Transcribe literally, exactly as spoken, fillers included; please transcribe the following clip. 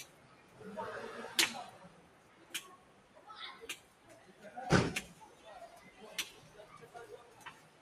(no speech)